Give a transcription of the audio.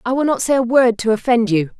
I will not say a word to offend you.